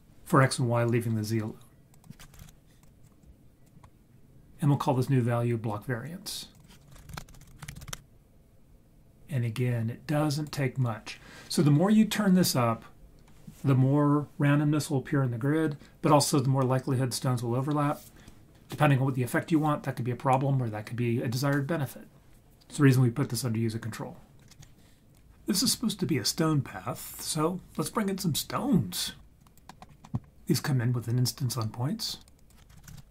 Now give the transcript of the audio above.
for x and y, leaving the z alone. And we'll call this new value block variance. And again, it doesn't take much. So the more you turn this up, the more randomness will appear in the grid, but also the more likelihood stones will overlap. Depending on what the effect you want, that could be a problem or that could be a desired benefit. It's the reason we put this under user control. This is supposed to be a stone path, so let's bring in some stones. These come in with an instance on points.